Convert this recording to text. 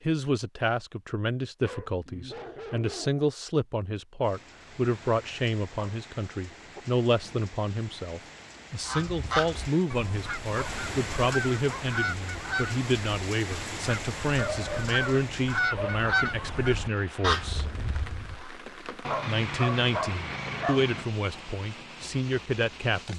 His was a task of tremendous difficulties, and a single slip on his part would have brought shame upon his country, no less than upon himself. A single false move on his part would probably have ended him, but he did not waver, sent to France as Commander-in-Chief of American Expeditionary Force. 1919. Graduated from West Point, Senior Cadet Captain,